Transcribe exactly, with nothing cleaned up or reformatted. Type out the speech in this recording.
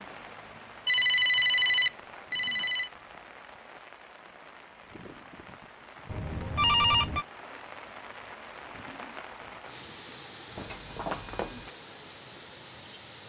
(no speech)